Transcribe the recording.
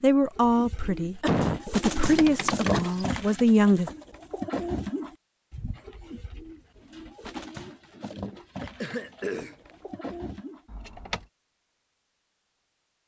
They were all pretty, but the prettiest of all was the youngest.